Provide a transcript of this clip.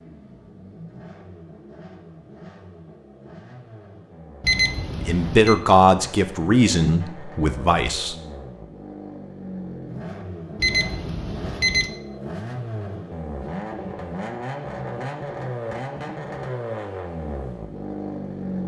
Embitter gods gift reason with vice.